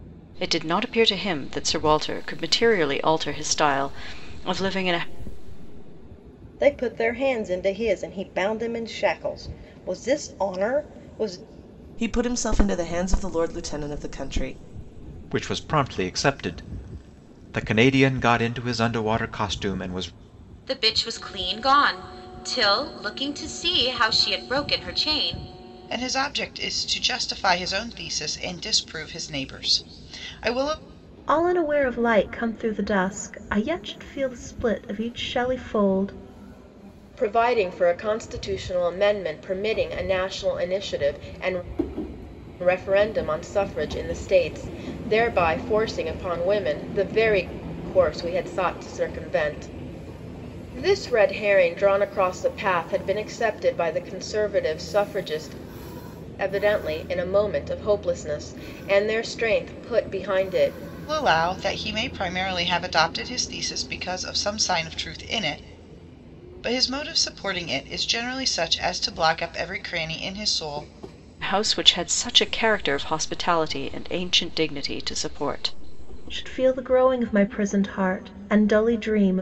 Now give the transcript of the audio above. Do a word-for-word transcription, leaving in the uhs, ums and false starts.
It did not appear to him that Sir Walter could materially alter his style of living in a... They put their hands into his, and he bound them in shackles. Was this honour? Was... He put himself into the hands of the Lord Lieutenant of the country, which was promptly accepted. The Canadian got into his underwater costume and was... The bitch was clean gone, till, looking to see how she had broken her chain... And his object is to justify his own thesis and disprove his neighbours. I will... All unaware of light come through the dusk, I yet should feel the split of each shelly fold. Providing for a constitutional amendment permitting a national initiative and referendum on suffrage in the States, thereby forcing upon women the very course we had sought to circumvent. This red herring drawn across the path had been accepted by the conservative suffragist evidently in a moment of hopelessness, and their strength put behind it. Will allow that he may primarily have adopted his thesis because of some sign of truth in it, but his mode of supporting it is generally such as to block up every cranny in his soul. A house which had such a character of hospitality and ancient dignity to support. Should feel the growing of my prisoned heart, and dully dream